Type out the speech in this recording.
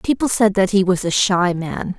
People said that he was a shy man.